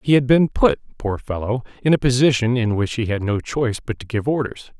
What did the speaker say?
He had been put, poor fellow, in a position in which he had no choice but to give orders.